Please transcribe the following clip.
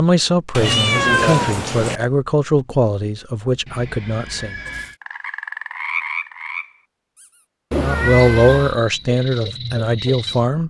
myself praising this country for the agricultural qualities of which I could not sing. Not well lower our standard of an ideal farm,